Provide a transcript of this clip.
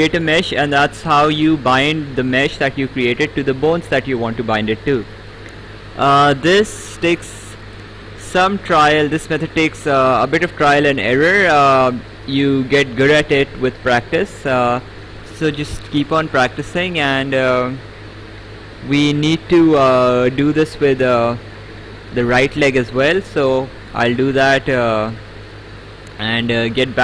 Create a mesh, and that's how you bind the mesh that you created to the bones that you want to bind it to. This takes some trial. This method takes a bit of trial and error. You get good at it with practice, so just keep on practicing, and we need to do this with the right leg as well, so I'll do that and get back